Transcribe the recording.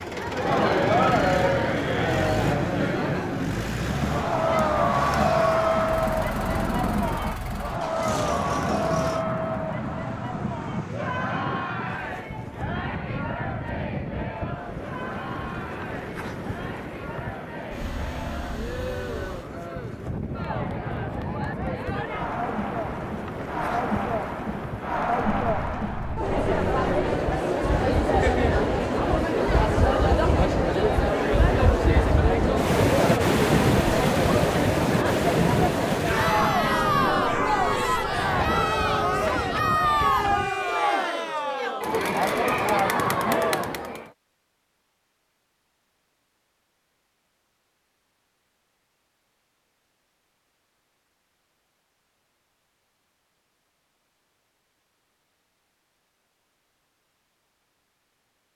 (no speech)